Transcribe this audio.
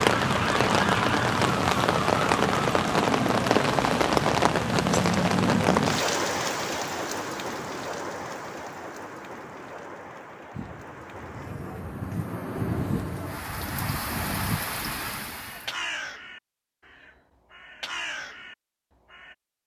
(no speech)